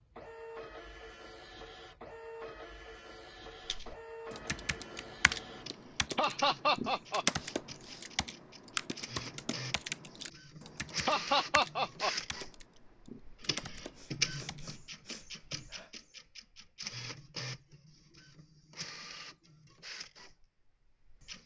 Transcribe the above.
(no speech)